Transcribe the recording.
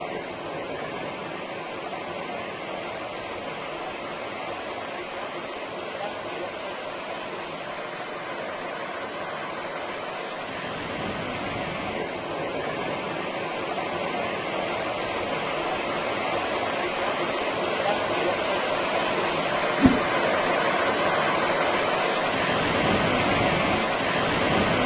(no speech)